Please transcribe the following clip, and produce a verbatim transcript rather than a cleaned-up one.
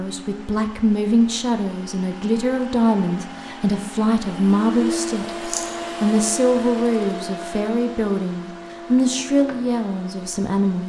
with black moving shadows and a glitter of diamonds and a flight of marble steps, and the silver roofs of fairy buildings and the shrill yells of some animals.